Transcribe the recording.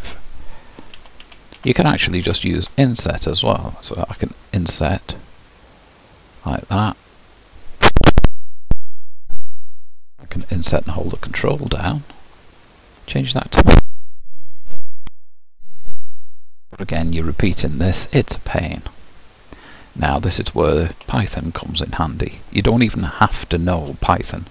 You can actually just use inset as well. So I can inset like that. I can inset and hold the control down. Change that to... But again, you're repeating this, it's a pain. Now this is where Python comes in handy. You don't even have to know Python.